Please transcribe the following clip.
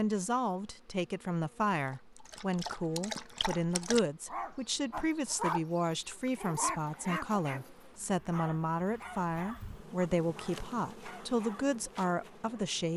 When dissolved, take it from the fire. When cool, put in the goods, which should previously be washed free from spots and color. Set them on a moderate fire where they will keep hot till the goods are of the shade